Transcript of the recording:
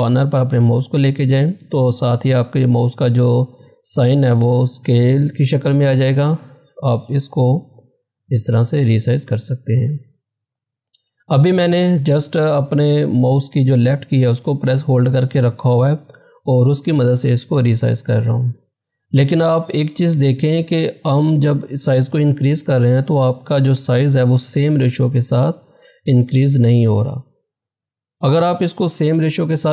Corner पर अपने mouse को लेके जाएं तो साथ ही आपके माउस का जो साइन है वो स्केल की शक्ल में आ जाएगा। आप इसको इस तरह से रीसाइज कर सकते हैं। अभी मैंने जस्ट अपने माउस की जो लेफ़्ट की है उसको प्रेस होल्ड करके रखा हुआ है और उसकी मदद से इसको रीसाइज कर रहा हूँ। लेकिन आप एक चीज़ देखें कि हम जब साइज़ को इंक्रीज़ कर रहे हैं तो आपका जो साइज़ है वो सेम रेशो के साथ इंक्रीज़ नहीं हो रहा। अगर आप इसको सेम रेशो के साथ